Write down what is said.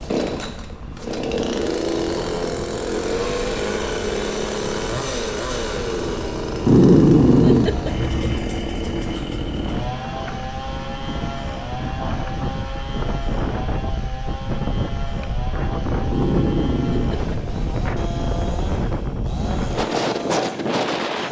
(no speech)